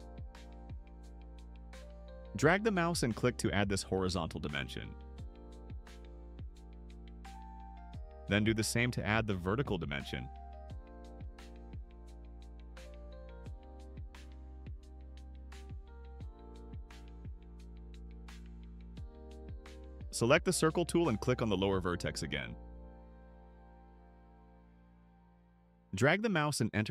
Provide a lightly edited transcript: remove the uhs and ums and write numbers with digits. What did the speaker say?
Drag the mouse and click to add this horizontal dimension. Then do the same to add the vertical dimension. Select the circle tool and click on the lower vertex again. Drag the mouse and enter